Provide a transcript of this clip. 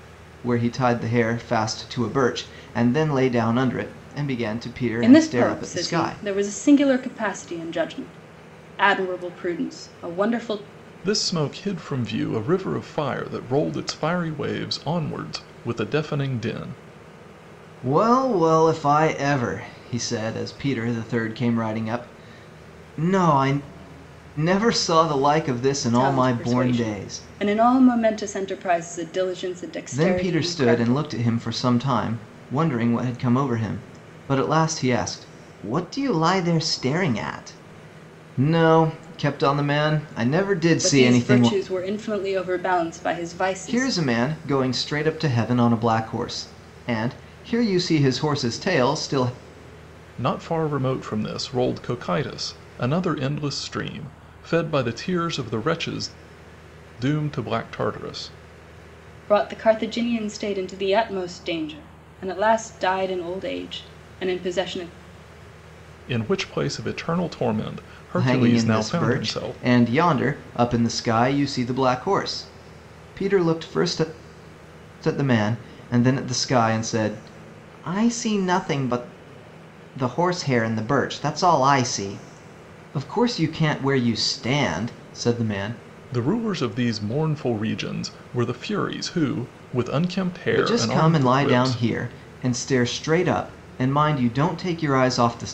where he tied the hair fast to a birch, and then lay down under it, and began to peer and stare up at the sky. There was a singular capacity in judgment, admirable prudence, a wonderful... This smoke hid from view a river of fire that rolled its fiery waves onwards with a deafening din. "Well, well, if I ever," he said, as Peter the Third came riding up. "No, I never saw the like of this in all my born days." And in all momentous enterprises a diligence and dexterity. Then Peter stood and looked at him for some time, wondering what had come over him. But at last he asked, "What do you lie there staring at?" "No," kept on the man, "I never did see anything." But these virtues were infinitely overbalanced by his vices. "Here's a man going straight up to heaven on a black horse, and here you see his horse's tail still..." Not far remote from this rolled Cocytus, another endless stream, fed by the tears of the wretches doomed to black Tartarus. Brought the Carthaginian state into the utmost danger, and at last died in old age, and in possession of... In which place of eternal torment Hercules now found himself. And yonder, up in the sky, you see the black horse. Peter looked first at the man, and then at the sky, and said, "I see nothing but the horsehair and the birch. That's all I see." "Of course you can't where you stand," said the man. The rulers of these mournful regions were the Furies who, with unkempt hair, but just come and lie down here, and stare straight up, and mind you don't take your eyes off the